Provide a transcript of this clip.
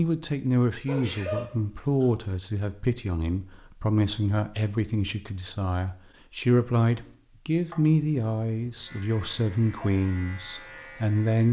He would take no refusal, but implored her to have pity on him, promising her everything she could desire. She replied, "Give me the eyes of your 7 queens, and then